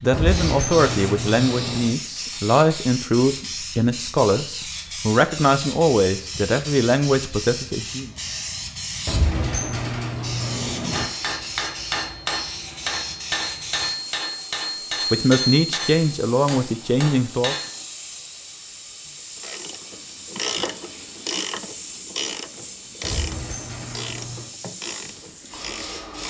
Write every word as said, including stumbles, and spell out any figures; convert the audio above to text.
That living authority which language needs lies in truth in its scholars, who recognizing always that every language possesses a human. Which must needs change along with the changing thought.